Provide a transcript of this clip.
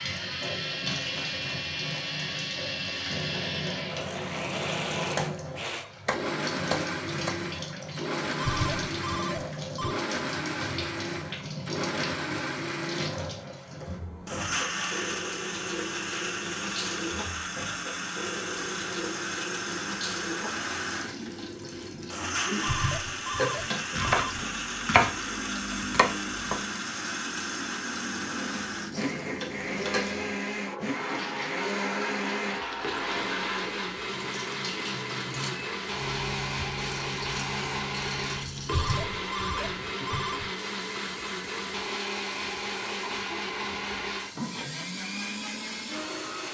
(no speech)